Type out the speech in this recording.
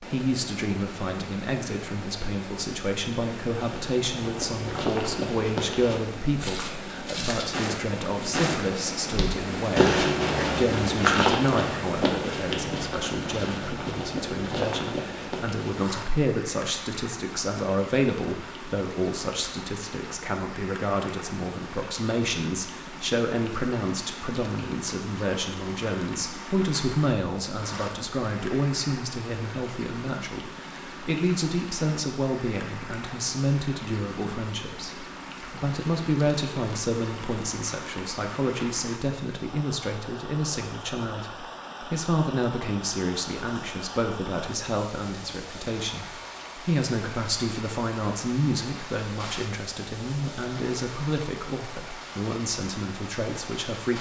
He used to dream of finding an exit from his painful situation by cohabitation with some coarse, boyish girl of the people, but his dread of syphilis stood in the way. Germans usually deny, however, that there is any special German proclivity to inversion, and it would not appear that such statistics as are available, though all such statistics cannot be regarded as more than approximations, show any pronounced predominance of inversion among Germans. Coitus with males, as above described, always seems to him healthy and natural. It leaves a deep sense of well-being and has cemented durable friendships. But it must be rare to find so many points in sexual psychology so definitely illustrated in a single child. His father now became seriously anxious both about his health and his reputation. He has no capacity for the fine arts and music, though much interested in them, and is a prolific author, all unsentimental traits which have frequently